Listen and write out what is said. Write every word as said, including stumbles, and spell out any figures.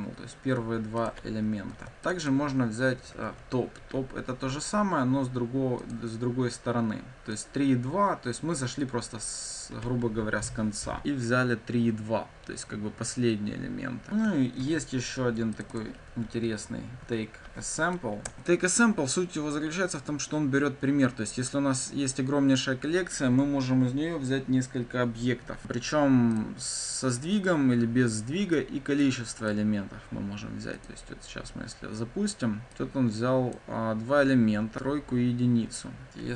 То есть первые два элемента. Также можно взять а, топ. Топ это то же самое, но с, другого, с другой стороны. То есть три и два. То есть мы зашли просто, с, грубо говоря, с конца. И взяли три и два. То есть как бы последний элемент. Ну и есть еще один такой интересный take a sample. Take a sample, суть его заключается в том, что он берет пример. То есть если у нас есть огромнейшая коллекция, мы можем из нее взять несколько объектов. Причем со сдвигом или без сдвига, и количество элементов мы можем взять. То есть вот сейчас мы если запустим, тут он взял а, два элемента, тройку и единицу.